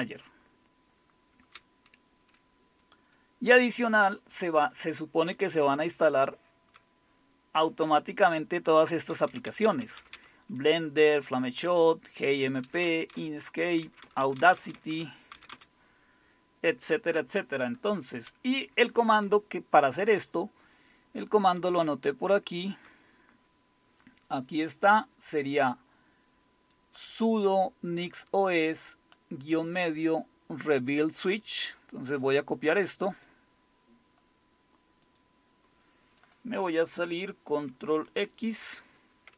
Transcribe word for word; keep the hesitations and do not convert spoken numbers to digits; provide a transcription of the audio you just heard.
ayer. Y adicional, se, va, se supone que se van a instalar automáticamente todas estas aplicaciones. Blender, Flameshot, G M P, Inkscape, Audacity, etcétera, etcétera. Entonces, y el comando que para hacer esto, el comando lo anoté por aquí. Aquí está, sería sudo nixos guión medio rebuild switch. Entonces voy a copiar esto. Me voy a salir, control X.